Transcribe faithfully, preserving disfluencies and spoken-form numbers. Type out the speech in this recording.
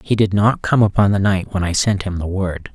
He did not come upon the night when I sent him the word.